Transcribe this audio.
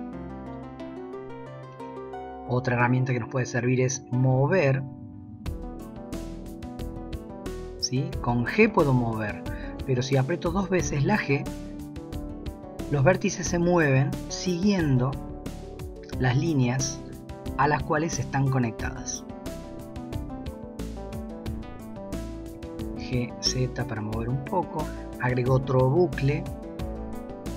Otra herramienta que nos puede servir es mover. ¿Sí? Con G puedo mover, pero si aprieto 2 veces la G, los vértices se mueven siguiendo las líneas a las cuales están conectadas. G, Z para mover un poco. Agrego otro bucle